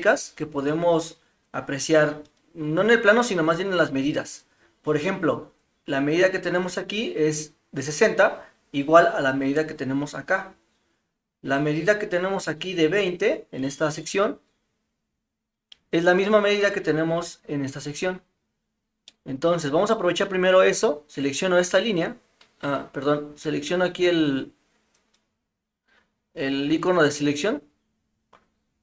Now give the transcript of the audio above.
que podemos apreciar, no en el plano, sino más bien en las medidas. Por ejemplo, la medida que tenemos aquí es de 60, igual a la medida que tenemos acá. La medida que tenemos aquí de 20, en esta sección, es la misma medida que tenemos en esta sección. Entonces, vamos a aprovechar primero eso. Selecciono esta línea. Selecciono aquí el icono de selección.